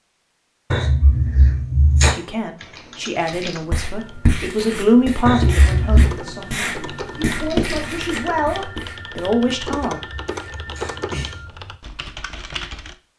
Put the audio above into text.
"You can," she added in a whisper. It was a gloomy party that went home with the song. "You all like wishes well?" They all wished hard.